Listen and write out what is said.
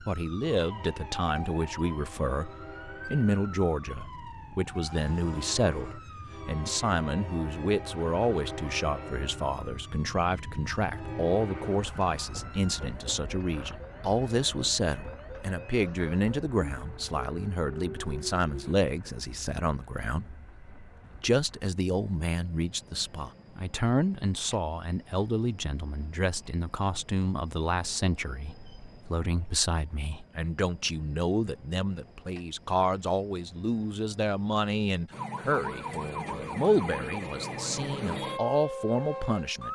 but he lived at the time to which we refer in Middle Georgia, which was then newly settled, and Simon, whose wits were always too sharp for his father's, contrived to contract all the coarse vices incident to such a region. All this was settled, and a pig driven into the ground, slyly and hurriedly between Simon's legs as he sat on the ground. Just as the old man reached the spot, I turned and saw an elderly gentleman dressed in the costume of the last century floating beside me. And don't you know that them that plays cards always loses their money? And hurry, for Mulberry was the scene of all formal punishment.